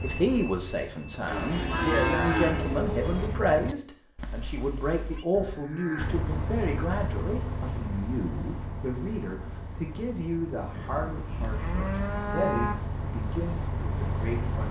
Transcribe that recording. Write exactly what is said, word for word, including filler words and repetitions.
If he was safe and sound, dear young gentleman, heaven be praised, and she would break the awful news to him very gradually, you, the reader, to give you the hard part first, that is, begin with the great one